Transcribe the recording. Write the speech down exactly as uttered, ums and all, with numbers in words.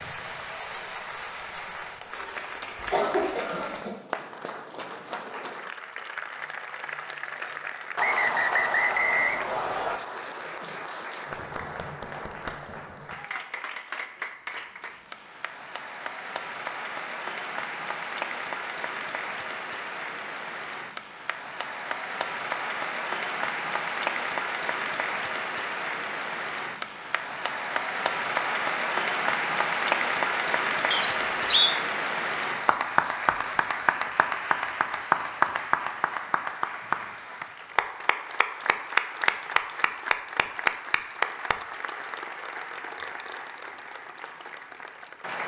(no speech)